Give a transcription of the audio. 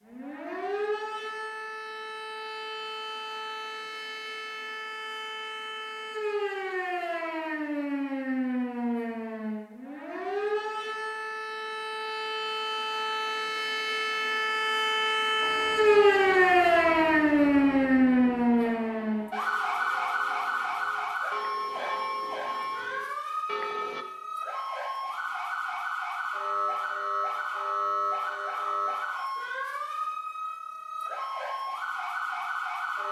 (no speech)